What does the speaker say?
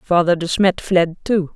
Father De Smet fled too.